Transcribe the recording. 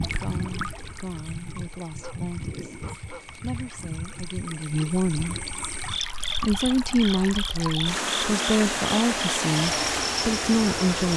Gone with lost Atlantis. Never say I didn't give you warning. In 1793, was there for all to see, but it's not enjoyable.